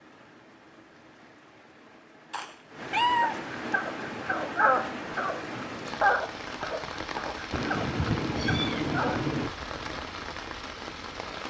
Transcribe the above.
(no speech)